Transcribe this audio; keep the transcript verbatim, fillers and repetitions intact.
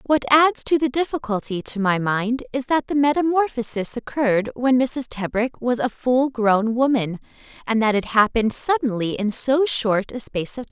What adds to the difficulty to my mind is that the metamorphosis occurred when Missus Tebrick was a full-grown woman, and that it happened suddenly in so short a space of